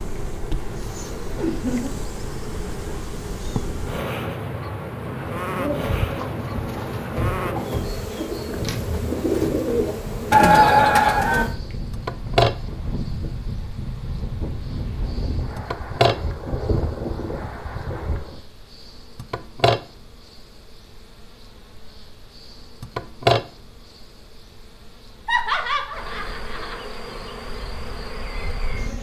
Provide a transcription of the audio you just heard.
(no speech)